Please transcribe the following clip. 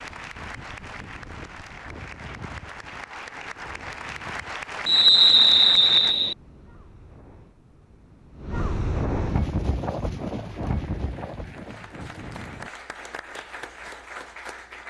(no speech)